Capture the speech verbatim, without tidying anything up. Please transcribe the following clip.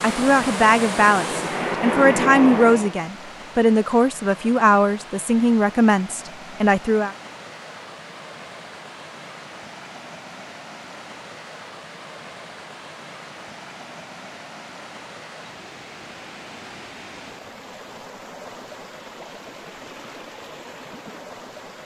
I threw out a bag of ballast, and for a time he rose again, but in the course of a few hours the sinking recommenced, and I threw out.